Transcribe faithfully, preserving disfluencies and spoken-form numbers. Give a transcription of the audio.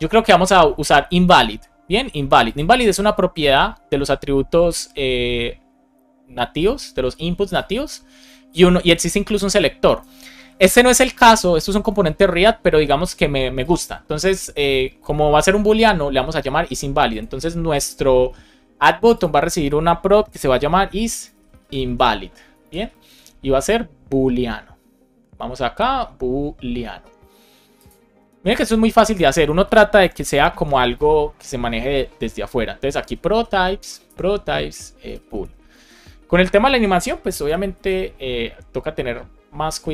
Yo creo que vamos a usar invalid. Bien, invalid. Invalid es una propiedad de los atributos eh, nativos, de los inputs nativos. Y, uno, y existe incluso un selector. Este no es el caso, esto es un componente React, pero digamos que me, me gusta. Entonces, eh, como va a ser un booleano, le vamos a llamar isInvalid. Entonces, nuestro addButton va a recibir una prod que se va a llamar isInvalid. Bien, y va a ser booleano. Vamos acá, booleano. Miren que esto es muy fácil de hacer. Uno trata de que sea como algo que se maneje desde afuera. Entonces aquí protypes, protypes, eh, pool. Con el tema de la animación, pues obviamente eh, toca tener más cuidado.